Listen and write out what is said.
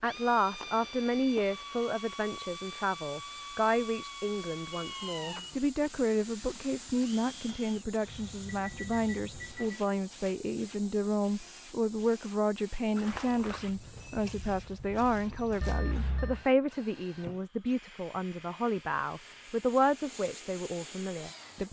At last, after many years full of adventures and travel, Guy reached England once more. To be decorative, a bookcase need not contain the productions of the master binders, old volumes by Yves and de Rome, or the work of Roger Payne and Sanderson, unsurpassed as they are in colour value. But the favourite of the evening was the beautiful Under the Holly Bough, with the words of which they were all familiar. The